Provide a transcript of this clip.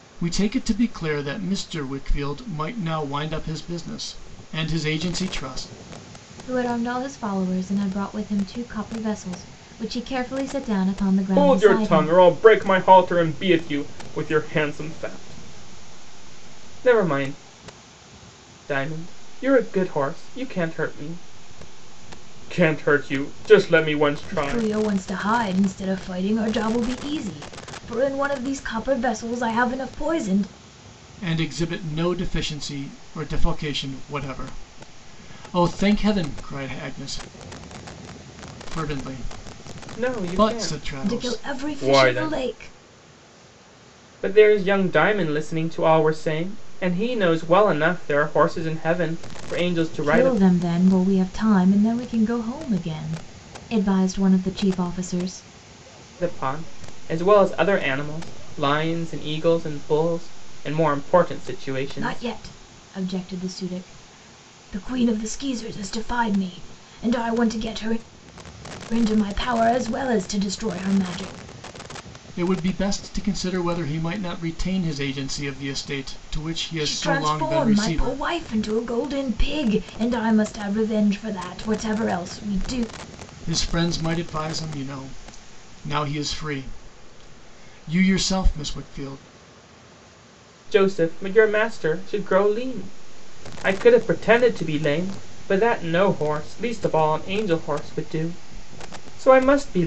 We take it to be clear that Mr. Wickfield might now wind up his business and his agency trust, who had armed all his followers and had brought with him 2 copper vessels, which he carefully set down upon the ground. Hold your tongue, or I'll break my halter and be at you with your handsome fat. Never mind, Diamond. You're a good horse. You can't hurt me. Can't hurt you. Just let me once try. If Cleo wants to hide instead of fighting, our job will be easy. For in one of these copper vessels I have enough poison. And exhibit no deficiency or defalcation whatever. Oh, thank heaven, cried Agnes fervently. No, you can't. Said Traddles. To kill every fish in the lake. But there's young Diamond listening to all we're saying, and he knows well enough there are horses in heaven for angels to ride. Kill them then while we have time, and then we can go home again, advised one of the chief officers. The pond, as well as other animals, lions and eagles and bulls, and more important situations. Not yet, objected the Sudic. The Queen of the Skeezers has defied me, and I want to get her into my power as well as to destroy her magic. It would be best to consider whether he might not retain his agency of the estate to which he has so long been receiver. She transformed my poor wife into a golden pig, and I must have revenge for that, whatever else we do. His friends might advise him, you know. Now he is free. You yourself, Miss Wickfield. Joseph, but your master should grow lean. I could have pretended to be lame, but that no horse, least of all an angel horse, would do. So I must be